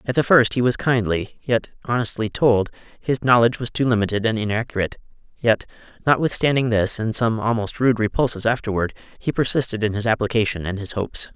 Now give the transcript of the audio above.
At the first he was kindly, yet honestly told his knowledge was too limited and inaccurate. Yet, notwithstanding this and some almost rude repulses afterward, he persisted in his application and his hopes.